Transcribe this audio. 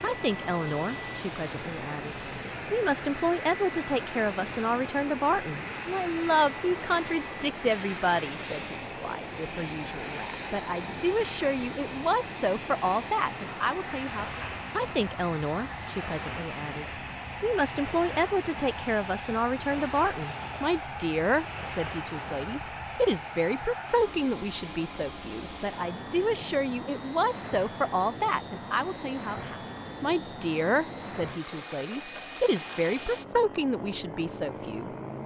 I think, Eleanor, she presently added, we must employ Ethel to take care of us in our return to Barton. My love, you contradict everybody, said his wife with her usual laugh. But I do assure you it was so for all that, and I will tell you how. I think, Eleanor, she presently added, we must employ Ethel to take care of us in our return to Barton. My dear, said he to his lady, it is very provoking that we should be so few. But I do assure you it was so for all that, and I will tell you how. My dear, said he to his lady, it is very provoking that we should be so few.